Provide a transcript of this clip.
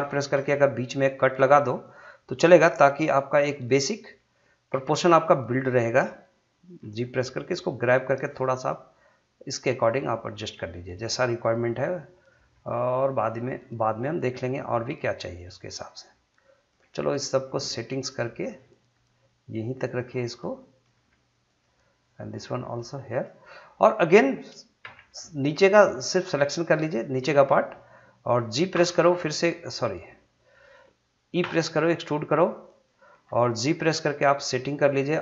Press करके अगर बीच में एक कट लगा दो तो चलेगा, ताकि आपका एक बेसिक प्रोपोर्शन आपका बिल्ड रहेगा। जी प्रेस करके इसको ग्रैब करके थोड़ा सा आप इसके अकॉर्डिंग आप एडजस्ट कर लीजिए जैसा रिक्वायरमेंट है, और बाद में हम देख लेंगे और भी क्या चाहिए उसके हिसाब से। चलो इस सब को सेटिंग्स करके यहीं तक रखिए इसको, and this one also hair. और अगेन नीचे का सिर्फ सिलेक्शन कर लीजिए, नीचे का पार्ट, और जी प्रेस करो फिर से, सॉरी ई प्रेस करो, एक्सट्रूड करो, और जी प्रेस करके आप सेटिंग कर लीजिए।